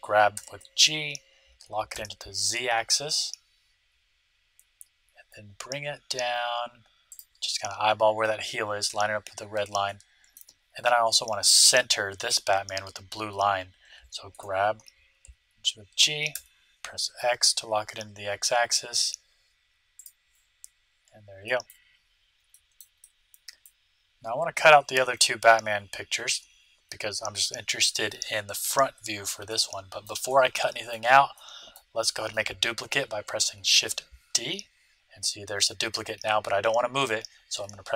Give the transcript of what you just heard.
grab with G, lock it into the Z-axis, and then bring it down, just kind of eyeball where that heel is, line it up with the red line. And then I also want to center this Batman with the blue line. So grab with G, press X to lock it into the X-axis, and there you go. Now I want to cut out the other two Batman pictures because I'm just interested in the front view for this one. But before I cut anything out, let's go ahead and make a duplicate by pressing Shift D. And see, there's a duplicate now, but I don't want to move it, so I'm going to press